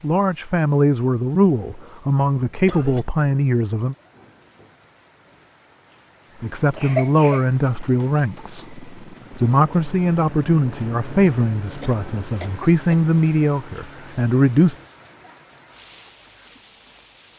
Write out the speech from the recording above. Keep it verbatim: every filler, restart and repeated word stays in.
Large families were the rule among the capable pioneers of them, except in the lower industrial ranks. Democracy and opportunity are favoring this process of increasing the mediocre and reducing